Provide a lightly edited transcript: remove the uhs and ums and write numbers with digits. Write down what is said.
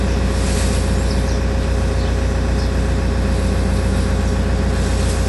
(no speech)